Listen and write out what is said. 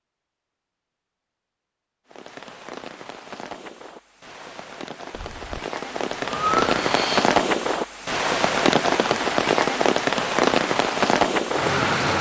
(no speech)